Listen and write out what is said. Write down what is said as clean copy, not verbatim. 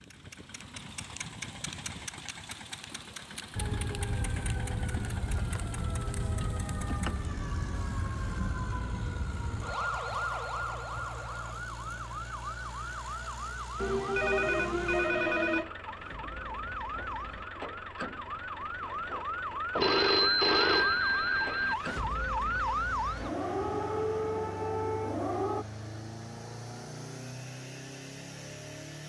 (no speech)